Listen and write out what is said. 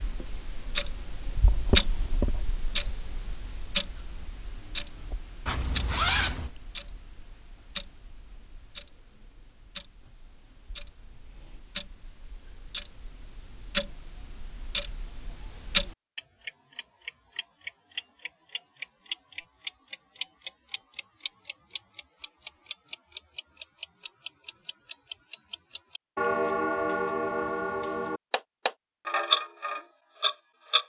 (no speech)